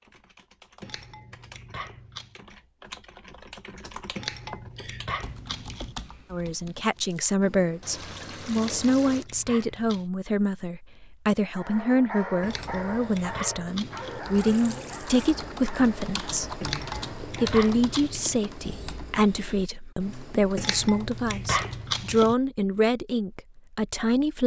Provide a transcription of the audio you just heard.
Hours and catching summer birds, while Snow White stayed at home with her mother, either helping her in her work or, when that was done, reading. Take it with confidence. It will lead you to safety and to freedom. There was a small device, drawn in red ink, a tiny